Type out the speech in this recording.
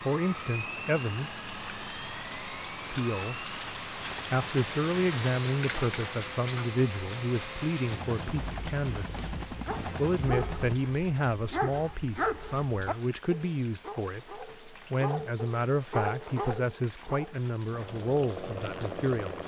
For instance, Evans, P.O., after thoroughly examining the purpose of some individual who is pleading for a piece of canvas, will admit that he may have a small piece somewhere which could be used for it, when, as a matter of fact, he possesses quite a number of rolls of that material.